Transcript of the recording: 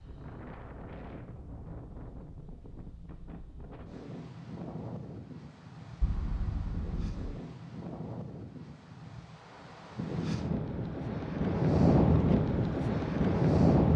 (no speech)